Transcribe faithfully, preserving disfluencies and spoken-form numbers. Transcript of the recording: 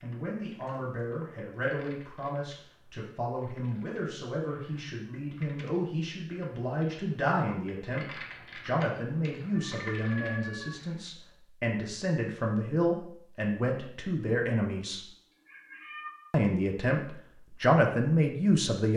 And when the armor-bearer had readily promised to follow him whithersoever he should lead him, though he should be obliged to die in the attempt, Jonathan made use of the young man's assistance, and descended from the hill, and went to their enemies. In the attempt, Jonathan made use of the